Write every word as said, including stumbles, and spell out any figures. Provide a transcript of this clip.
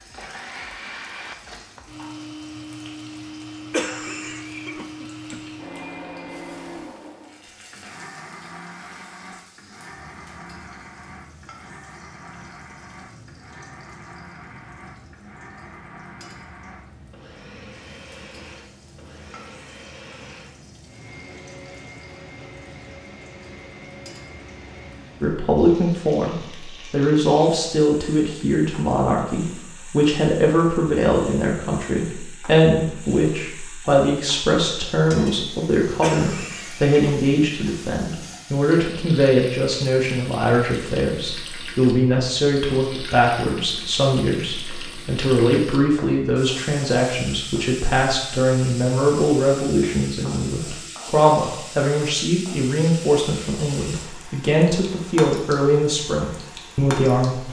Republican form, they resolved still to adhere to monarchy, which had ever prevailed in their country, and which, by the express terms of their covenant, they had engaged to defend. In order to convey a just notion of Irish affairs, it will be necessary to look backwards some years, and to relate briefly those transactions which had passed during the memorable revolutions in England. Cromwell, having received a reinforcement from England, again took the field early in the spring, with the army,